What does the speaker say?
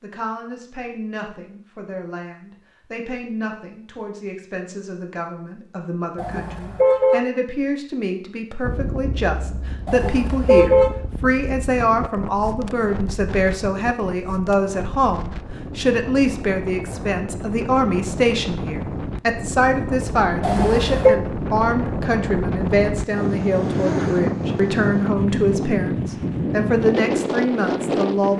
The colonists pay nothing for their land. They pay nothing towards the expenses of the government of the mother country. And it appears to me to be perfectly just that people here, free as they are from all the burdens that bear so heavily on those at home, should at least bear the expense of the army stationed here. At the sight of this fire, the militia and armed countryman advanced down the hill toward the bridge, returned home to his parents, and for the next 3 months the lull